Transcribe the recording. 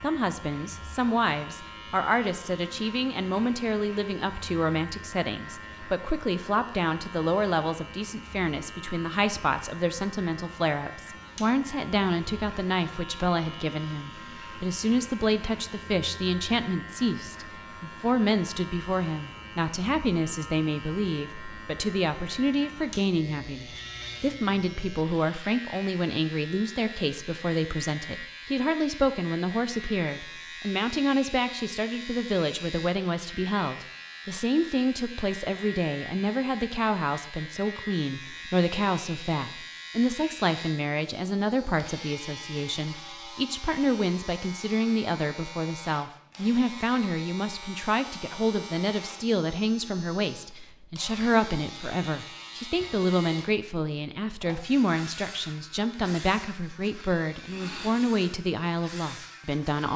Some husbands, some wives, are artists at achieving and momentarily living up to romantic settings, but quickly flop down to the lower levels of decent fairness between the high spots of their sentimental flare-ups. Warren sat down and took out the knife which Bella had given him, but as soon as the blade touched the fish, the enchantment ceased, and 4 men stood before him, not to happiness as they may believe, but to the opportunity for gaining happiness. Stiff-minded people who are frank only when angry lose their case before they present it. He had hardly spoken when the horse appeared, and mounting on his back she started for the village where the wedding was to be held. The same thing took place every day, and never had the cow-house been so clean, nor the cows so fat. In the sex life in marriage, as in other parts of the association, each partner wins by considering the other before the self. When you have found her, you must contrive to get hold of the net of steel that hangs from her waist, and shut her up in it forever. She thanked the little men gratefully, and after a few more instructions, jumped on the back of her great bird, and was borne away to the Isle of Loch. Been done